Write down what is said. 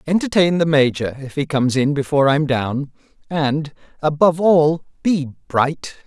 Entertain the Major if he comes in before I'm down, and, above all, be bright.